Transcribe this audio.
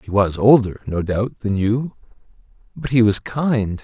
He was older, no doubt, than you, but he was kind.